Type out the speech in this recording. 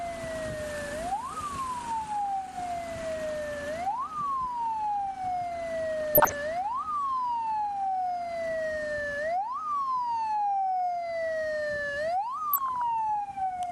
(no speech)